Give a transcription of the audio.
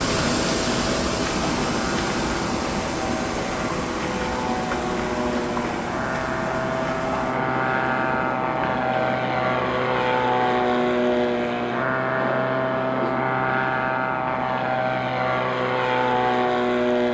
(no speech)